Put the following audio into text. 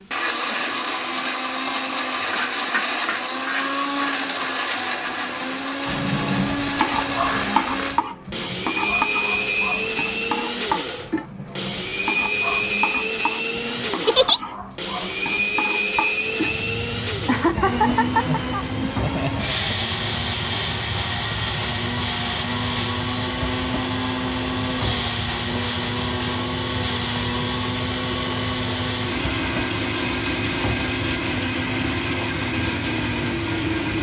(no speech)